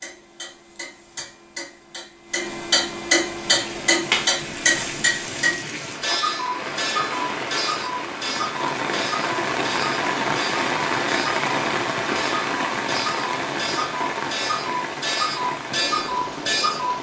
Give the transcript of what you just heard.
(no speech)